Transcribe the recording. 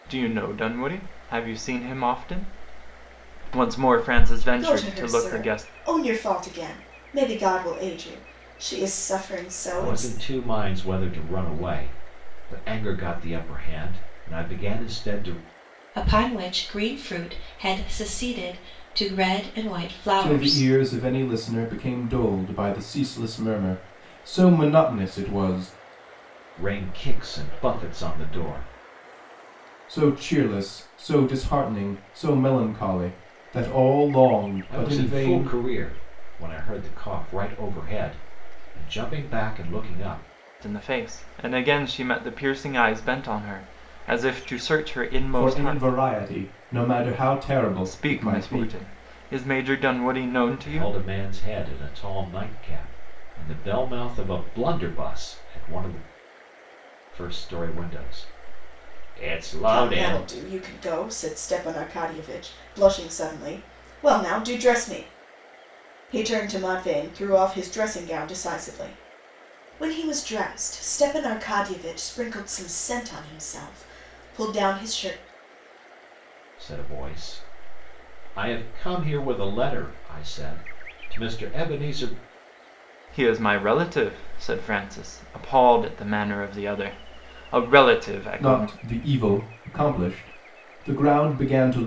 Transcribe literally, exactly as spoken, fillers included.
Do you know Dunwoody? Have you seen him often? Once more Frances ventured to, her, to look sir. her guest. Own your fault again. Maybe God will aid you. She is suffering so. I was in two minds whether to run away, but anger got the upper hand, and I began instead to... Upon which green fruit had succeeded to red and white flowers. Till the ears of any listener became dulled by the ceaseless murmur. So monotonous it was. Rain kicks and buffets on the door. So cheerless, so disheartening, so melancholy, that all longed, but I was in, in vain. full career when I heard the cough right overhead, and jumping back and looking up. In the face, and again she met the piercing eyes bent on her, as if to search her inmost heart. For in variety, no matter how terrible, speak, Miss Wharton. Is Major Dunwoody known to you? I held a man's head in a tall nightcap, and the bell mouth of a blunderbuss at one of the first-story windows. It's loaded. That'll do. You can go, said Stepan Arkadyevitch, blushing suddenly. Well now, do dress me. He turned to Matvey and threw off his dressing-gown decisively. When he was dressed, Stepan Arkadyevitch sprinkled some scent on himself, pulled down his shirt, said a voice. I have come here with a letter, I said, to Mister Ebenezer. He is my relative, said Frances, appalled at the manner of the other. A relative, echoed. Not the evil accomplished. The ground began to